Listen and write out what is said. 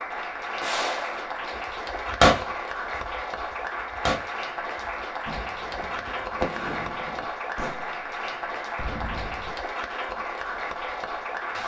(no speech)